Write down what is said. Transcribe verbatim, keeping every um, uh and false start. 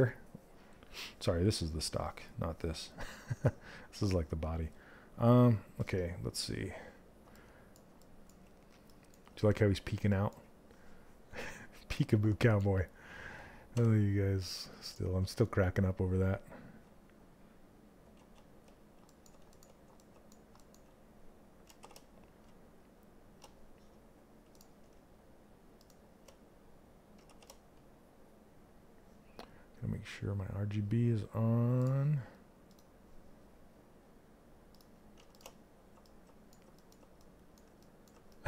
Sorry, this is the stock, not this. This is like the body. Um, okay, let's see. Do you like how he's peeking out? Peekaboo cowboy. Oh, you guys still, I'm still cracking up over that. Gotta make sure my R G B is on.